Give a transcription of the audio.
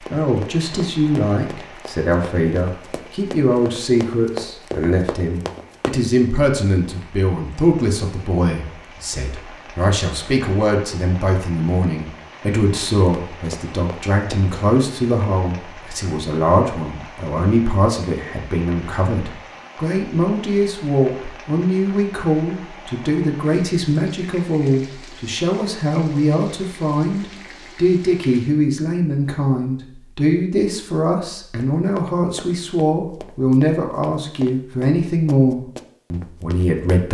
"Oh, just as you like," said Elfrida. "Keep your old secrets," and left him. "It is impertinent of Bill and thoughtless of the boy," he said, "and I shall speak a word to them both in the morning." Edward saw, as the dog dragged him close to the hole, that it was a large one, though only part of it had been uncovered. "Great Moldius warp, on you we call, to do the greatest magic of all, to show us how we are to find dear Dicky, who is lame and kind. Do this for us, and on our hearts we swore, we'll never ask you for anything more." When he had read